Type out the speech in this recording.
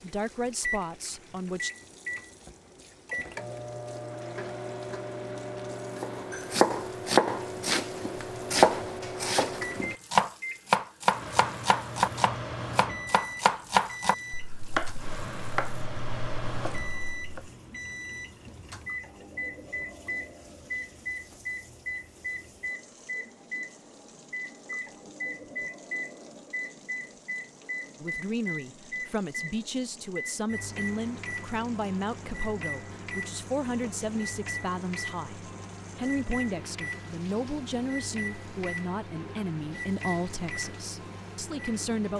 dark red spots on which with greenery, from its beaches to its summits inland, crowned by Mount Kapogo, which is 476 fathoms high. Henry Poindexter, the noble, generous youth who had not an enemy in all Texas. Mostly concerned about